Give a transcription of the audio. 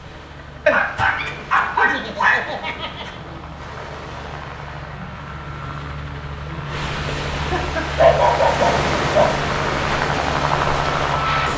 (no speech)